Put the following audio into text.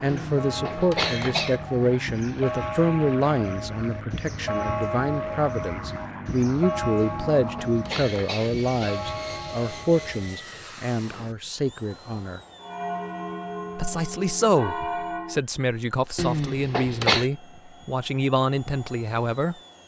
and for the support of this declaration with a firm reliance on the protection of divine providence, we mutually pledge to each other our lives, our fortunes, and our sacred honor." "Precisely so," said Smerdyakov softly and reasonably, watching Ivan intently, however.